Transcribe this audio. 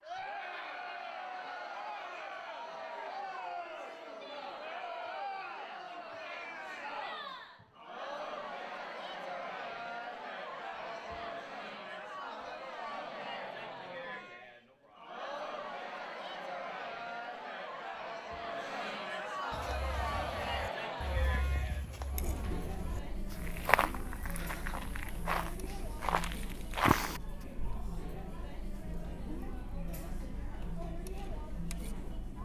(no speech)